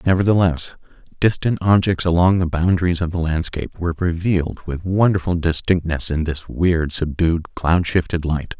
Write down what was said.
Nevertheless, distant objects along the boundaries of the landscape were revealed with wonderful distinctness in this weird, subdued, cloud-shifted light.